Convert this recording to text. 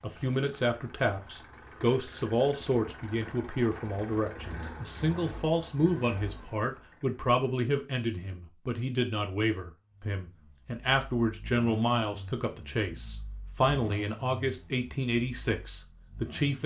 A few minutes after taps, ghosts of all sorts began to appear from all directions. A single false move on his part would probably have ended him, but he did not waver, and afterwards General Miles took up the chase. Finally, in August, 1886, the chief